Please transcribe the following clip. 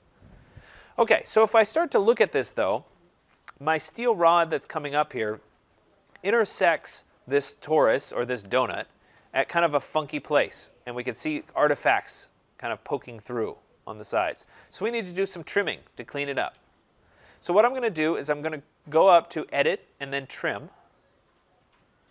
Okay, so if I start to look at this though, my steel rod that's coming up here intersects this torus or this donut at kind of a funky place, and we can see artifacts kind of poking through on the sides. So we need to do some trimming to clean it up. So what I'm going to do is I'm going to go up to Edit and then Trim.